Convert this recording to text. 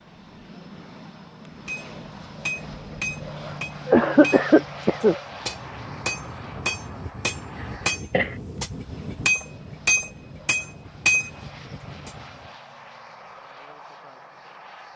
(no speech)